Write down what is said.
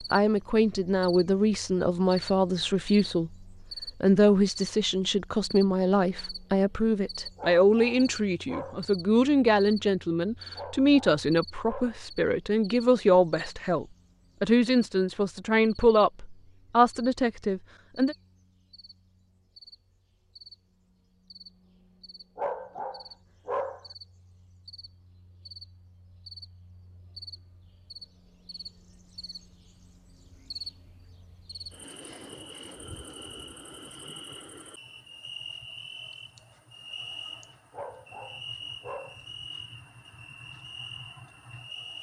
I am acquainted now with the reason of my father's refusal, and though his decision should cost me my life, I approve it. I only entreat you, as a good and gallant gentleman, to meet us in a proper spirit and give us your best help. At whose instance was the train pulled up? Asked the detective, and